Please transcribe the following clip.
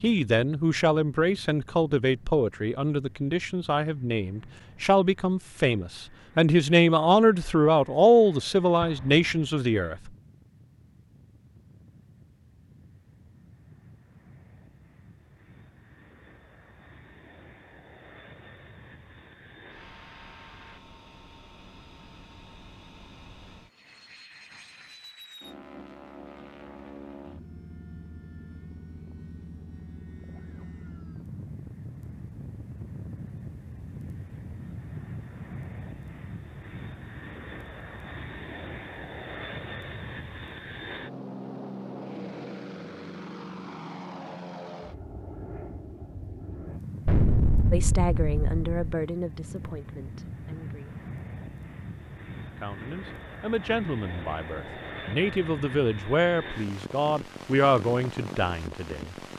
He, then, who shall embrace and cultivate poetry under the conditions I have named, shall become famous, and his name honored throughout all the civilized nations of the earth. Lay staggering under a burden of disappointment and grief. Countenance, am a gentleman by birth, native of the village where, please God, we are going to dine today.